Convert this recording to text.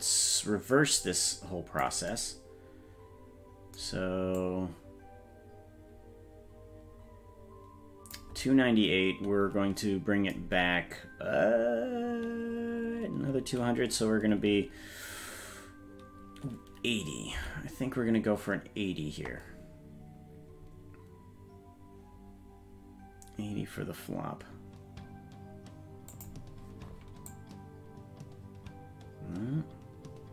reverse this whole process. So 298, we're going to bring it back another 200, so we're going to be 80. I think we're going to go for an 80 here. 80 for the flop.